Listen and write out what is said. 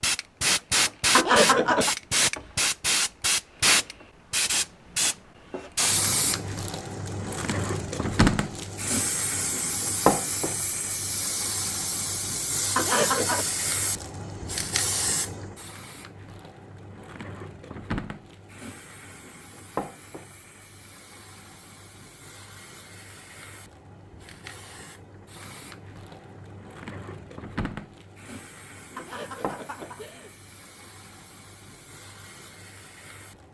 (no speech)